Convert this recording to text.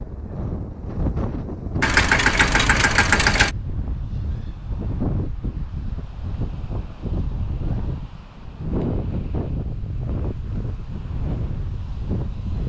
(no speech)